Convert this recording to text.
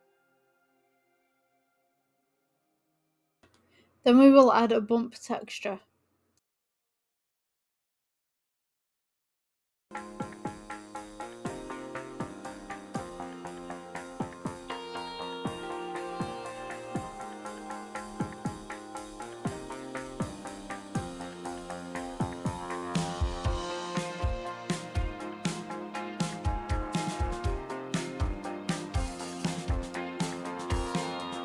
Then we will add a bump texture.